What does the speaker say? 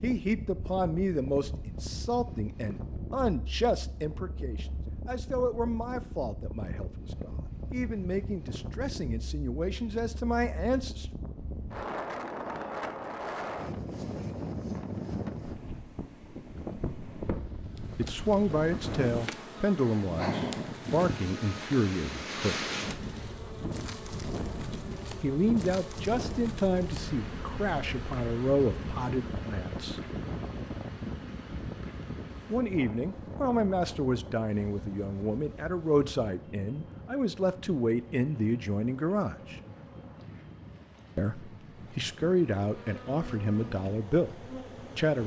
He heaped upon me the most insulting and unjust imprecations, as though it were my fault that my health was gone, even making distressing insinuations as to my ancestry. It swung by its tail, pendulum-wise, barking infuriated clicks. He leaned out just in time to see it crash upon a row of potted plants. One evening, while my master was dining with a young woman at a roadside inn, I was left to wait in the adjoining garage. There, he scurried out and offered him $1 bill, chattering